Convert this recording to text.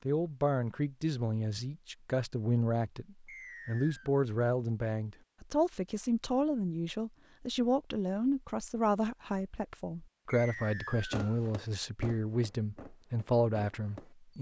The old barn creaked dismally as each gust of wind racked it, and loose boards rattled and banged. Átólfik, you seemed taller than usual as you walked alone across the rather high platform. Gratified to question Will of his superior wisdom, and followed after him.